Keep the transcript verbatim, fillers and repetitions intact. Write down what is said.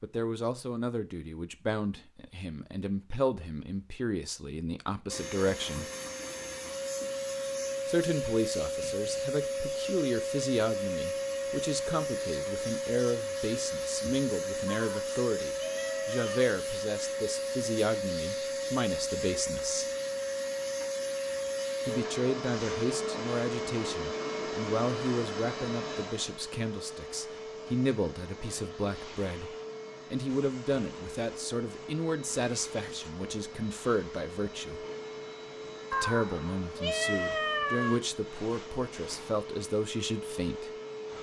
But there was also another duty which bound him and impelled him imperiously in the opposite direction. Certain police officers have a peculiar physiognomy which is complicated with an air of baseness mingled with an air of authority. Javert possessed this physiognomy minus the baseness. He betrayed neither haste nor agitation, and while he was wrapping up the bishop's candlesticks, he nibbled at a piece of black bread, and he would have done it with that sort of inward satisfaction which is conferred by virtue. A terrible moment ensued, during which the poor portress felt as though she should faint.